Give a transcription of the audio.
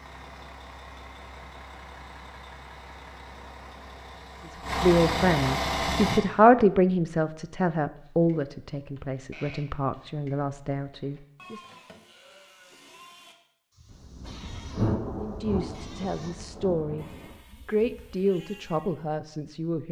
His real friend, he could hardly bring himself to tell her all that had taken place at Retton Park during the last day or two. Induced to tell his story. Great deal to trouble her since you were here.